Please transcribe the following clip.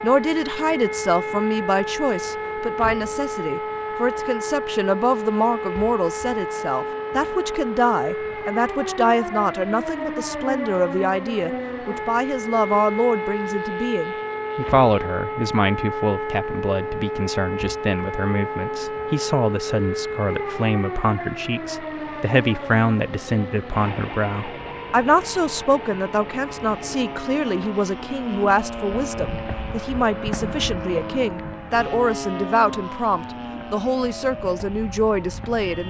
nor did it hide itself from me by choice, but by necessity, for its conception above the mark of mortals set itself. That which can die, and that which dieth not, are nothing but the splendour of the idea, which by his love our Lord brings into being." He followed her, his mind too full of Captain Blood to be concerned just then with her movements. He saw the sudden scarlet flame upon her cheeks, the heavy frown that descended upon her brow. "I've not so spoken that thou canst not see clearly he was a king who asked for wisdom, that he might be sufficiently a king. That orison devout and prompt, the holy circles a new joy displayed,